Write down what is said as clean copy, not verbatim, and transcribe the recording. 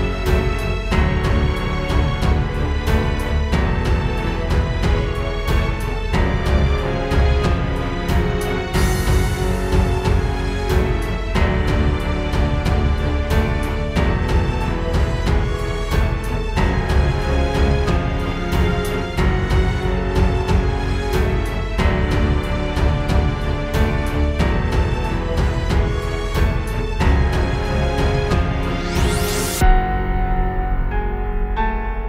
(no speech)